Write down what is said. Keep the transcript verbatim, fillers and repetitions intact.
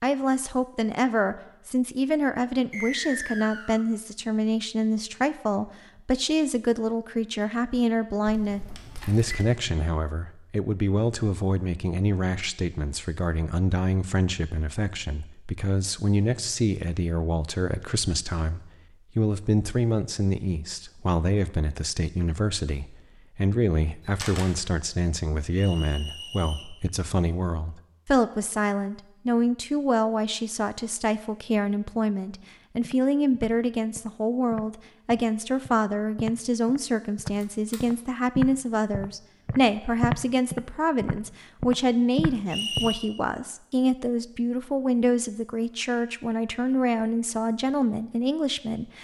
I've less hope than ever, since even her evident wishes could not bend his determination in this trifle, but she is a good little creature, happy in her blindness. In this connection, however, it would be well to avoid making any rash statements regarding undying friendship and affection, because when you next see Eddie or Walter at Christmas time, you will have been three months in the East, while they have been at the State University. And really, after one starts dancing with Yale men, well, it's a funny world. Philip was silent, knowing too well why she sought to stifle care and employment, and feeling embittered against the whole world, against her father, against his own circumstances, against the happiness of others, nay, perhaps against the Providence which had made him what he was. Looking at those beautiful windows of the great church, when I turned round and saw a gentleman, an Englishman,